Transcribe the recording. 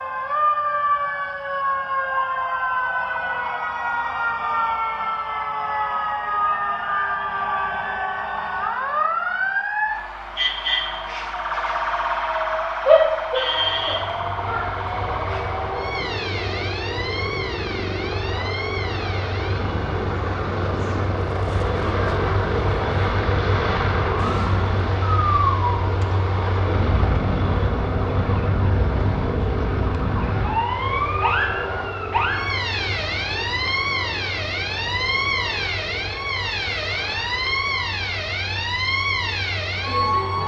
(no speech)